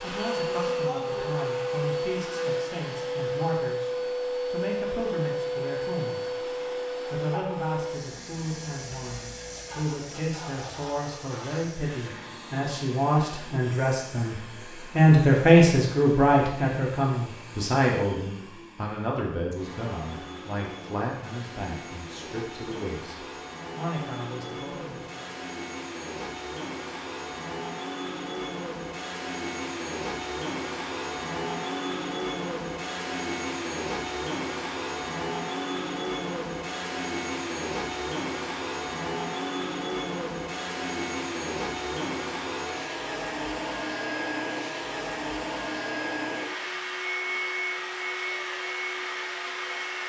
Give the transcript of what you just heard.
It was a custom of the time, on feasts of saints and martyrs, to make a pilgrimage to their tombs, with a little basket of food and wine. She would kiss their sores for very pity as she washed and dressed them, and their faces grew bright at her coming. Beside Odin, on another bed, was Gunnar, lying flat on his back and stripped to the waist. Annika was devoted to